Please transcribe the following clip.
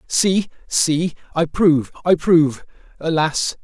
See, I prove. Alas,